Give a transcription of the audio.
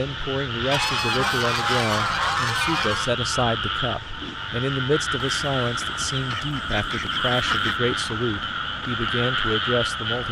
Then pouring the rest of the liquor on the ground, Umsuka set aside the cup, and in the midst of a silence that seemed deep after the crash of the great salute, he began to address the multitude.